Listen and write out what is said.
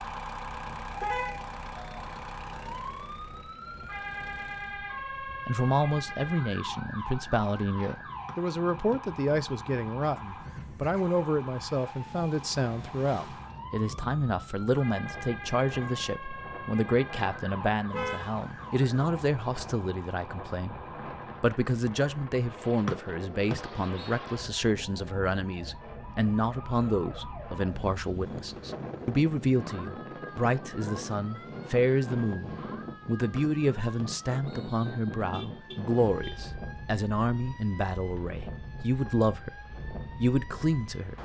and from almost every nation and principality in Europe. There was a report that the ice was getting rotten, but I went over it myself and found it sound throughout. It is time enough for little men to take charge of the ship when the great captain abandons the helm. It is not of their hostility that I complain, but because the judgment they have formed of her is based upon the reckless assertions of her enemies, and not upon those of impartial witnesses. To be revealed to you, bright is the sun, fair is the moon, with the beauty of heaven stamped upon her brow, glorious as an army in battle array. You would love her, you would cling to her,